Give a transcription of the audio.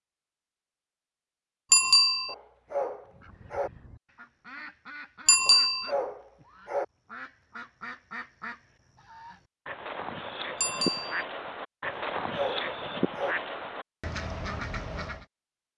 (no speech)